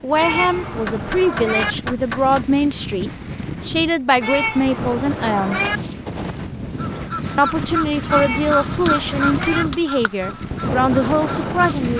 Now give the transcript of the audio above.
Wareham was a pretty village with a broad main street, shaded by great maples and elms, an opportunity for a deal of foolish and imprudent behaviour, but on the whole surprisingly